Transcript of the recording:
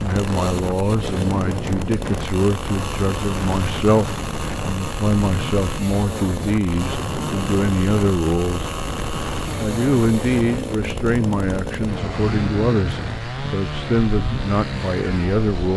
I have my laws and my judicature to judge of myself, and apply myself more to these than to any other rules. I do, indeed, restrain my actions according to others, but extend them not by any other rule.